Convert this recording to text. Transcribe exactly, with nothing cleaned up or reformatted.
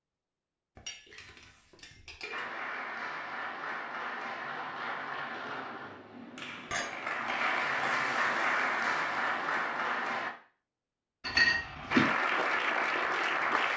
(no speech)